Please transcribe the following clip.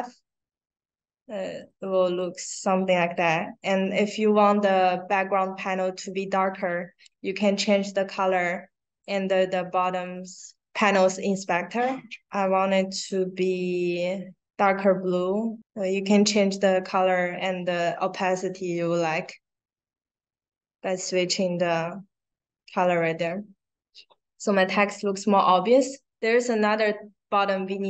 will look something like that. And if you want the background panel to be darker, you can change the color in the bottom's panels inspector. I want it to be darker blue. You can change the color and the opacity you like by switching the color right there. So my text looks more obvious. There's another bottom we need